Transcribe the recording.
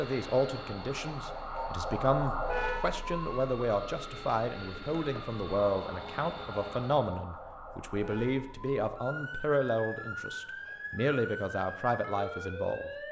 these altered conditions, it has become a question whether we are justified in withholding from the world an account of a phenomenon which we believe to be of unparalleled interest, merely because our private life is involved.